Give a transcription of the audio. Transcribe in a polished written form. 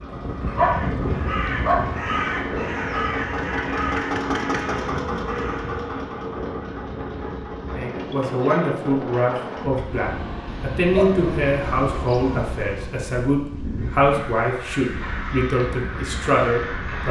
It was a wonderful rush of blood, attending to her household affairs as a good housewife should, retorted Strutter